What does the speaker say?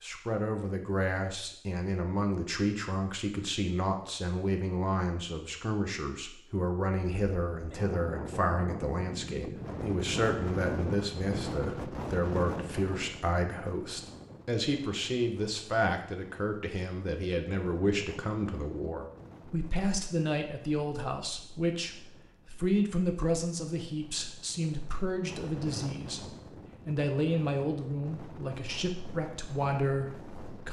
spread over the grass, and in among the tree trunks you could see knots and waving lines of skirmishers who were running hither and thither and firing at the landscape. He was certain that in this vista there lurked fierce-eyed hosts. As he perceived this fact, it occurred to him that he had never wished to come to the war. We passed the night at the old house, which, freed from the presence of the heaps, seemed purged of a disease, and I lay in my old room like a shipwrecked wanderer,